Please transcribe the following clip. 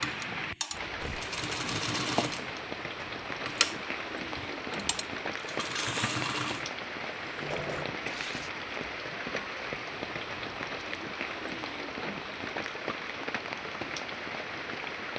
(no speech)